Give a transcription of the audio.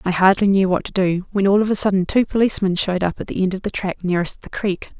I hardly knew what to do when all of a sudden 2 policemen showed up at the end of the track nearest the creek.